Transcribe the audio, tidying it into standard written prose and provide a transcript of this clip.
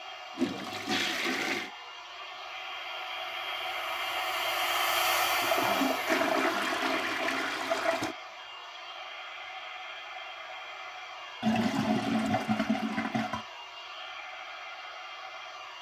(no speech)